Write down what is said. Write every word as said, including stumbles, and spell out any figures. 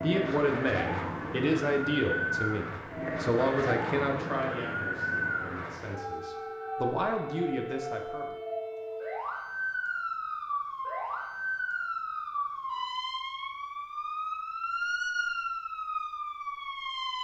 Be it what it may, it is ideal to me, so long as I cannot try the accuracy of my senses. The wild beauty of this hyperbole.